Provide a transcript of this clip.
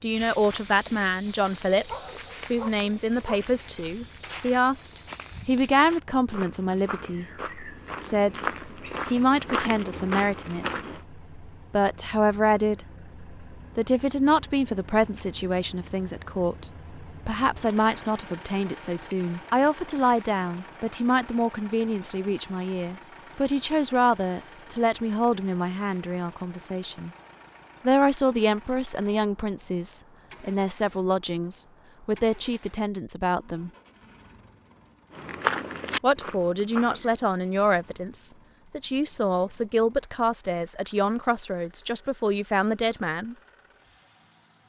"Do you know aught of that man, John Phillips, whose name's in the papers too?" he asked. He began with compliments on my liberty; said "he might pretend to some merit in it," but however added that if it had not been for the present situation of things at court, perhaps I might not have obtained it so soon. I offered to lie down, that he might the more conveniently reach my ear; but he chose rather to let me hold him in my hand during our conversation. There I saw the empress and the young princes in their several lodgings, with their chief attendants about them. "What for did you not let on in your evidence that you saw Sir Gilbert Carstairs at yon cross roads just before you found the dead man?"